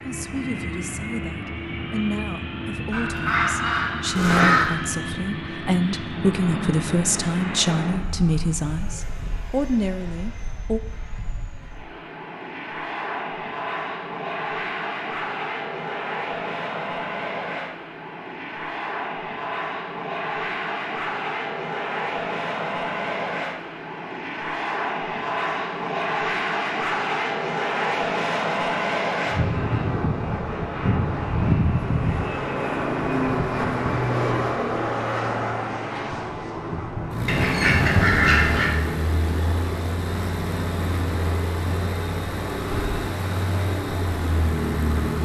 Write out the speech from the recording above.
How sweet of you to say that. And now, of all times, she murmured quite softly, and, looking up for the first time, shyly, to meet his eyes. Ordinarily,